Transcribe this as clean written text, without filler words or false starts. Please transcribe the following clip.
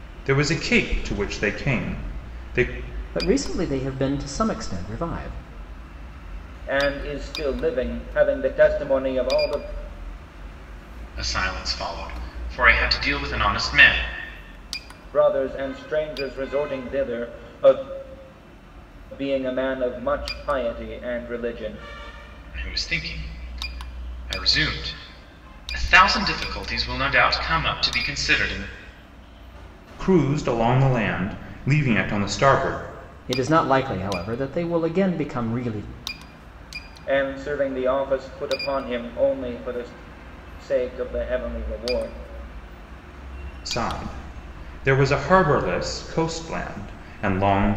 There was a cape to which they came. But recently they have been to some extent revived. And is still living, having the testimony of all the... A silence followed, for I had to deal with an honest man. Brothers and strangers resorting thither, of being a man of much piety and religion. I was thinking. I resumed. 1,000 difficulties will no doubt come up to be considered in... Cruised along the land, leaving it on the starboard. It is not likely, however, that they will again become really... And serving the office put upon him only for the sake of the heavenly reward. Sighed. There was a harborless coastland, and long